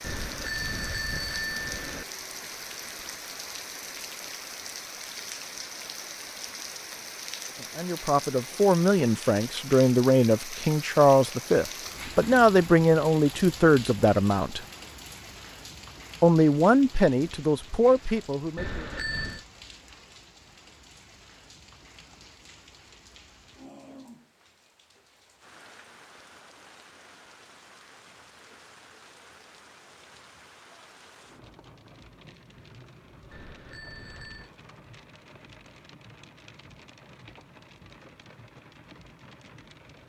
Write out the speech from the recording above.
Annual profit of 4 million francs during the reign of King Charles V, but now they bring in only 2/3 of that amount. Only 1 penny to those poor people who make it.